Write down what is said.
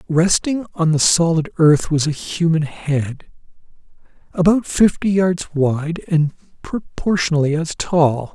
Resting on the solid earth was a human head, about 50 yards wide and proportionally as tall.